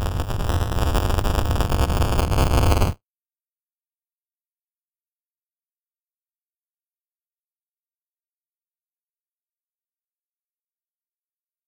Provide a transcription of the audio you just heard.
(no speech)